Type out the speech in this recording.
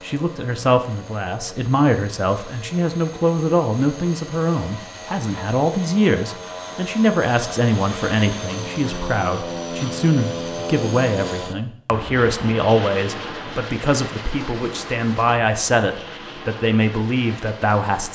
She looked at herself in the glass, admired herself, and she has no clothes at all, no things of her own, hasn't had all these years. And she never asks anyone for anything. She is proud. She'd sooner give away everything. Thou hearest me always, but because of the people which stand by I said it, that they may believe that thou hast